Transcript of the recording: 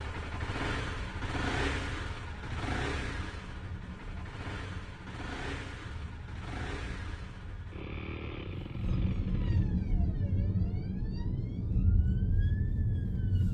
(no speech)